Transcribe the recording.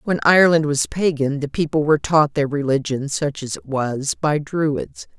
When Ireland was pagan, the people were taught their religion, such as it was, by Druids.